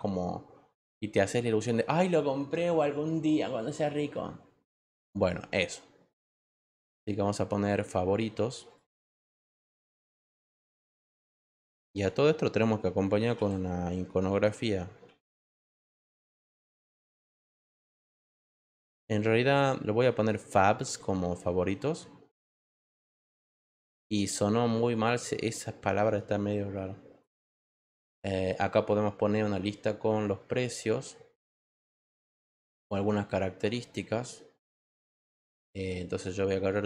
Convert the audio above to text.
como... Y te haces la ilusión de, ay, lo compré o algún día cuando sea rico. Bueno, eso. Así que vamos a poner favoritos. Y a todo esto lo tenemos que acompañar con una iconografía. En realidad le voy a poner fabs como favoritos. Y sonó muy mal, esas palabras están medio raras. Acá podemos poner una lista con los precios. O algunas características. Entonces yo voy a agarrar